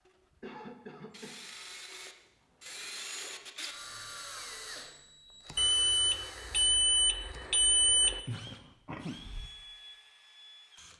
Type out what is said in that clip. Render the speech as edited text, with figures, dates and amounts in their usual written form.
(no speech)